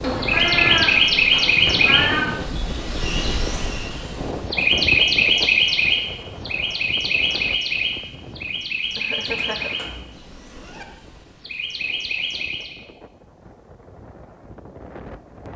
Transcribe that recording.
(no speech)